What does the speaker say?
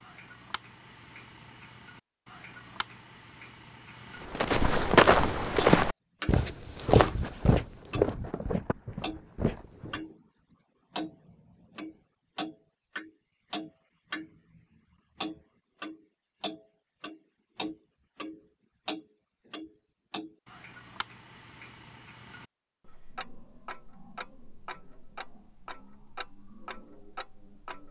(no speech)